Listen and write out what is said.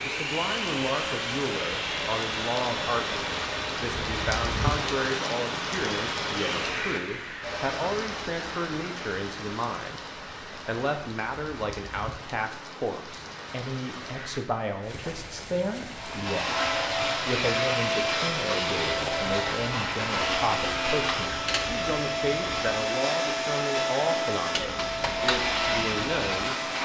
The sublime remark of Mueller on his law of argument, this to be found contrary to all experience, yet is true, had already transferred nature into the mind, and left matter like an outcast corpse. Any exobiologists there? Yes, with a woman's eternal ability to make any general topic pertinent. He's on the case that a law determining all phenomena, which, being known,